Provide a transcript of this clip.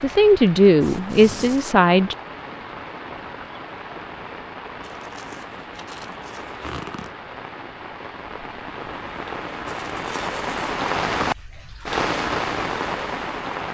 The thing to do is to decide